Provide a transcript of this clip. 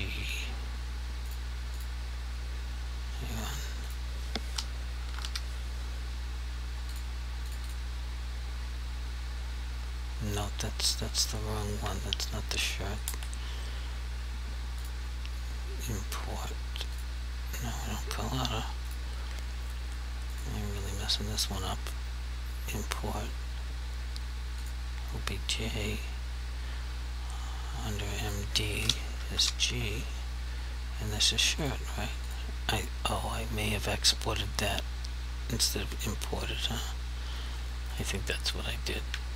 No, that's the wrong one. That's not the shirt. Import. No, color. I'm really messing this one up. Import. OBJ. Under MD is G. And this is shirt, right? I may have exported that instead of imported, huh? I think that's what I did.